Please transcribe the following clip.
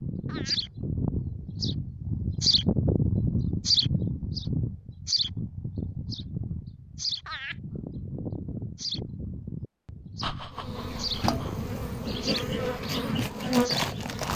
(no speech)